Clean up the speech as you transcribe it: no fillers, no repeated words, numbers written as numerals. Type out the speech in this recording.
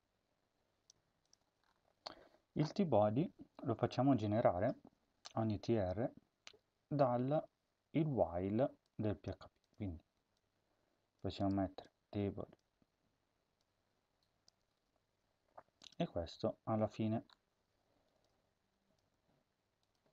Il T-body lo facciamo generare, ogni tr, dal il while del PHP. Quindi possiamo mettere table e questo alla fine.